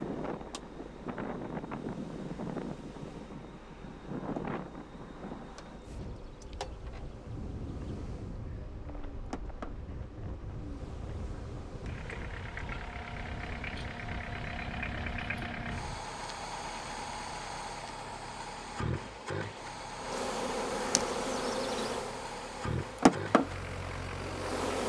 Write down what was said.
(no speech)